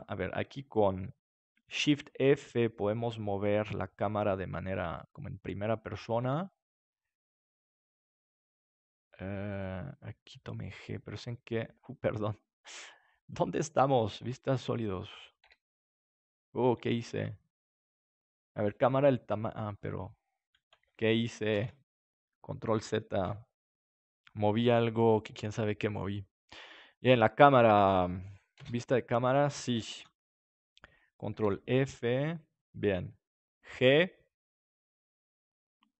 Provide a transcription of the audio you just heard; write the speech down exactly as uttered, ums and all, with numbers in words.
a ver, aquí con Shift F podemos mover la cámara de manera como en primera persona. Uh, aquí tomé G, pero es en que, uh, perdón. ¿Dónde estamos? Vistas sólidos. Oh, ¿qué hice? A ver, cámara el tamaño. Ah, pero ¿qué hice? Control Z. Moví algo que quién sabe qué moví. Y en la cámara, vista de cámara, sí. Control F. Bien. G.